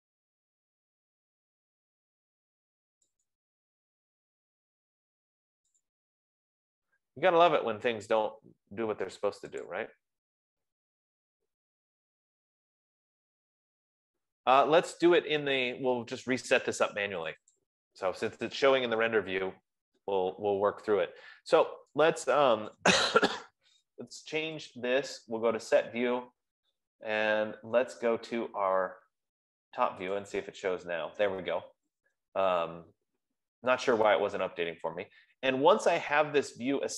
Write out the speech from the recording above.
You gotta love it when things don't do what they're supposed to do, right? Let's do it in the, we'll just reset this up manually. So since it's showing in the render view, we'll work through it. So let's let's change this. We'll go to set view and let's go to our top view and see if it shows now. There we go. Not sure why it wasn't updating for me. And once I have this view